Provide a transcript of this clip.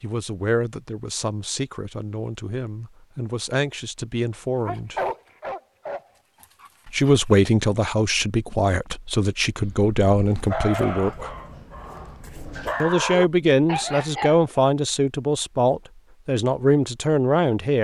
He was aware that there was some secret unknown to him, and was anxious to be informed. She was waiting till the house should be quiet, so that she could go down and complete her work. Till the show begins, let us go and find a suitable spot. There's not room to turn round here.